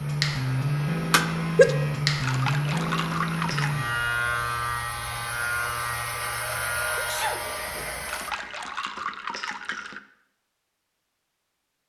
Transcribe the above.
(no speech)